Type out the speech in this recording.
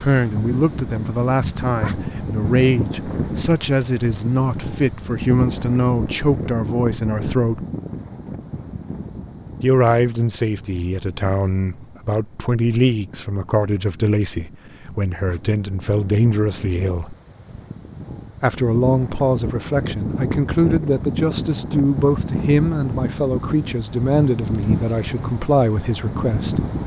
turned and we looked at them for the last time, and a rage, such as it is not fit for humans to know, choked our voice in our throat. You arrived in safety at a town about 20 leagues from the cottage of DeLacy, when her attendant fell dangerously ill. After a long pause of reflection, I concluded that the justice due both to him and my fellow creatures demanded of me that I should comply with his request.